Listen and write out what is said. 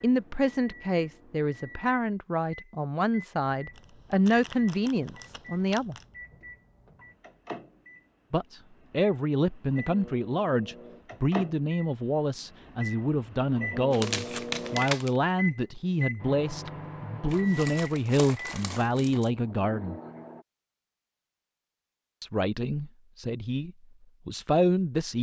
In the present case, there is apparent right on one side and no convenience on the other. But every lip in the country at large breathed the name of Wallace as they would have done a god, while the land that he had blessed bloomed on every hill and valley like a garden. "This writing," said he, "was found this